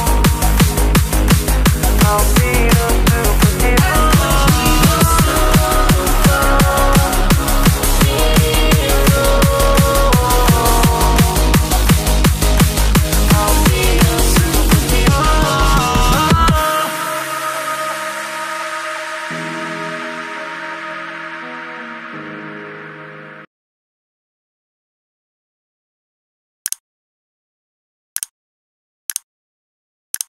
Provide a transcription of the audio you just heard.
(no speech)